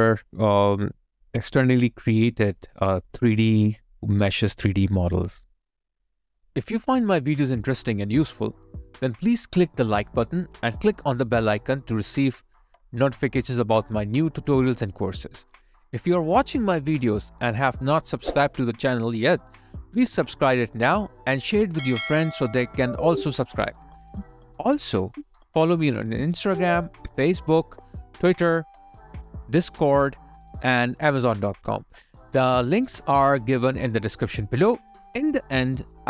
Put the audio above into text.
externally created 3D meshes, 3D models. If you find my videos interesting and useful, then please click the like button and click on the bell icon to receive notifications about my new tutorials and courses. If you are watching my videos and have not subscribed to the channel yet, please subscribe it now and share it with your friends so they can also subscribe. Also, follow me on Instagram, Facebook, Twitter, Discord, and Amazon.com. The links are given in the description below. In the end,